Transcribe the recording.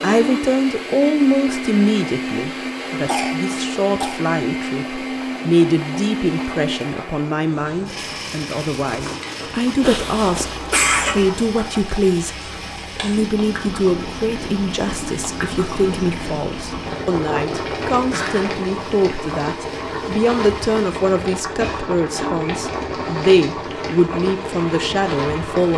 I returned almost immediately, but this short flying trip made a deep impression upon my mind and otherwise. I do but ask, pray do what you please. Only believe you do a great injustice if you think me false. All night, constantly hoped that, beyond the turn of one of these cutthroat horns, they would leap from the shadow and fall